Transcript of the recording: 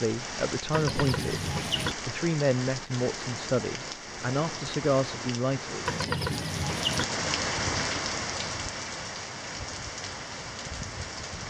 At the time appointed, the three men met in Watson's study, and after cigars had been lighted,